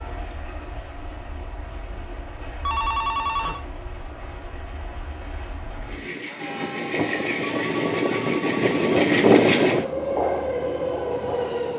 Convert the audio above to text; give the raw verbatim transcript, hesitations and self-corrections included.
(no speech)